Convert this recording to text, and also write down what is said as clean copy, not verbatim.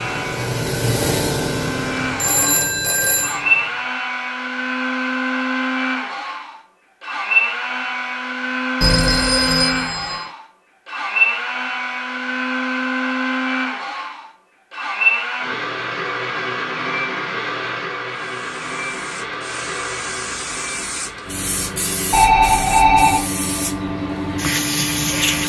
(no speech)